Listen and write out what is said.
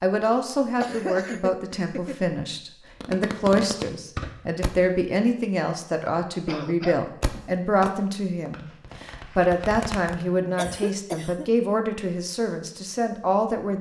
I would also have the work about the temple finished, and the cloisters, and if there be anything else that ought to be rebuilt, and brought them to him. But at that time he would not taste them, but gave order to his servants to send all that were